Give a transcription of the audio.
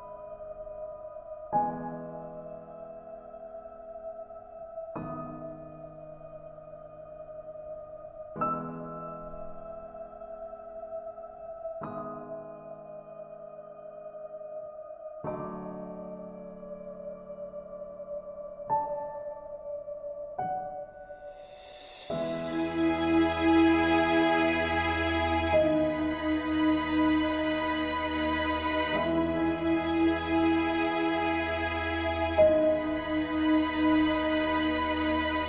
(no speech)